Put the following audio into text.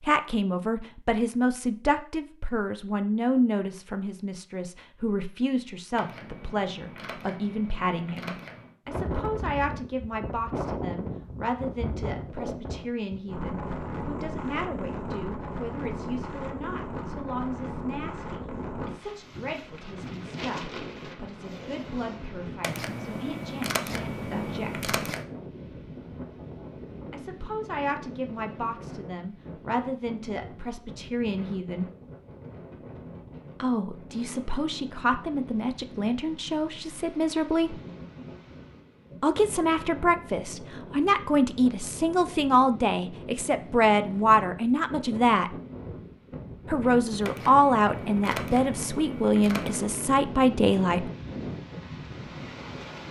Cat came over, but his most seductive purrs won no notice from his mistress, who refused herself the pleasure of even patting him. "I suppose I ought to give my box to them, rather than to a Presbyterian heathen, who doesn't matter what you do, whether it's useful or not, so long as it's nasty. It's such dreadful tasting stuff, but it's a good blood purifier, so Aunt Janet can't object. I suppose I ought to give my box to them, rather than to a Presbyterian heathen." "Oh, do you suppose she caught them at the Magic Lantern show?" she said miserably. "I'll get some after breakfast. I'm not going to eat a single thing all day, except bread and water, and not much of that. Her roses are all out, and that bed of Sweet William is a sight by daylight.